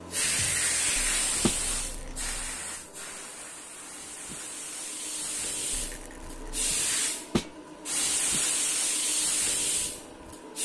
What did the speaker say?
(no speech)